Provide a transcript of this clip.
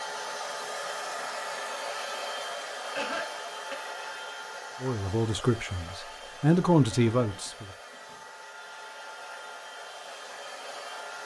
Oil of all descriptions, and a quantity of oats.